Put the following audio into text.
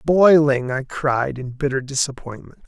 boiling, I cried in bitter disappointment.